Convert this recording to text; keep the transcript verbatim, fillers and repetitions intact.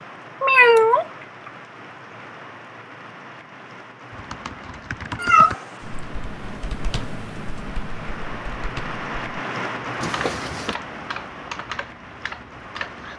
Meow.